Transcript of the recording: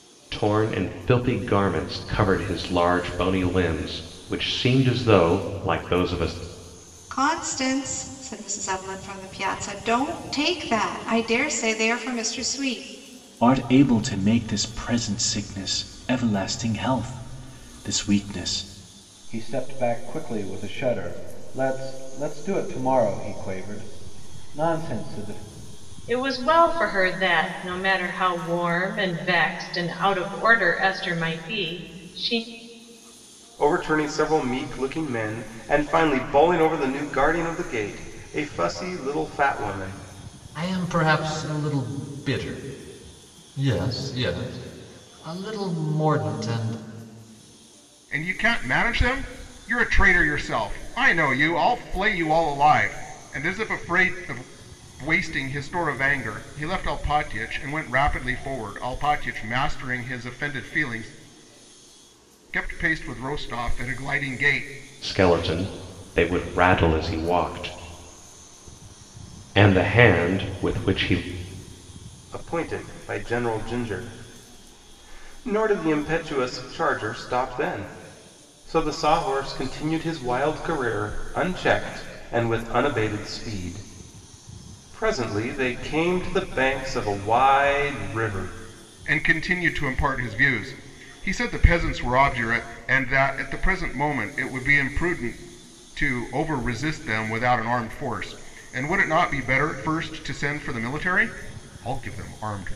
Torn and filthy garments covered his large bony limbs, which seemed as though, like those of a... "Constance," said Mrs. Evelyn from the piazza, "don't take that. I dare say they are for Mr. Sweet." "Art able to make this present sickness everlasting health, this weakness?" He stepped back quickly with a shudder. Let's do it tomorrow," he quavered. "Nonsense," said the... It was well for her that, no matter how warm and vexed and out of order Esther might be, she... Overturning several meek-looking men, and finally bowling over the new guardian of the gate, a fussy little fat woman. "I am perhaps a little bitter. Yes. A little mordant and... And you can't manage them? You're a traitor yourself. I know you. I'll flay you all alive." And as if afraid of wasting his store of anger, he left Alpatych and went rapidly forward. Alpatych, mastering his offended feelings, kept pace with Rostov at a gliding gait. Skeleton, they would rattle as he walked. And the hand with which he... Appointed by General Ginger. Nor did the impetuous charger stop then. So the sawhorse continued his wild career, unchecked and with unabated speed. Presently they came to the banks of a wide river, and continued to impart his views. He said the peasants were obdurate, and that at the present moment it would be imprudent to over-resist them without an armed force. And would it not be better first to send for the military? "I'll give them armed